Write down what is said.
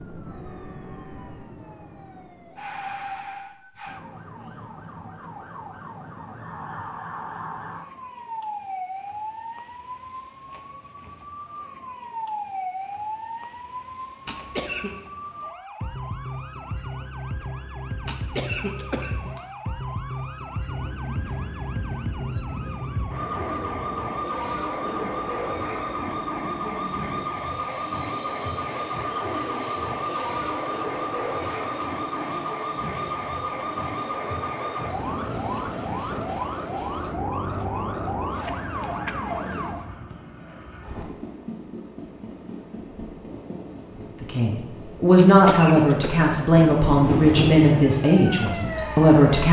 The king was not, however, to cast blame upon the rich men of this age, was it? However, to